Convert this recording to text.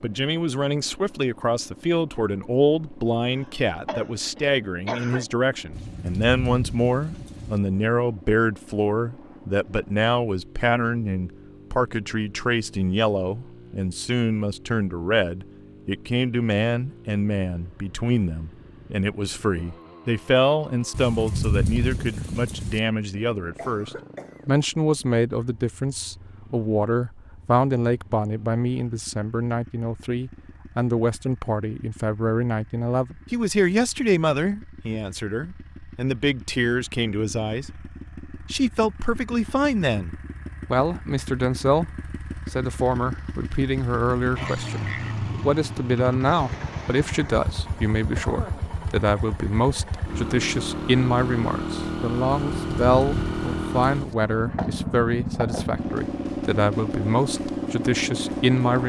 But Jimmy was running swiftly across the field toward an old, blind cat that was staggering in his direction. And then once more, on the narrow, bared floor that but now was patterned in parquetry traced in yellow, and soon must turn to red, it came to man and man between them, and it was free. They fell and stumbled so that neither could much damage the other at first. Mention was made of the difference of water found in Lake Bonny by me in December 1903 and the Western Party in February 1911. "He was here yesterday, Mother," he answered her, and the big tears came to his eyes. "She felt perfectly fine then." "Well, Mr. Denzil," said the former, repeating her earlier question, "what is to be done now? But if she does, you may be sure that I will be most judicious in my remarks. The long spell of fine weather is very satisfactory. That I will be most judicious in my remarks."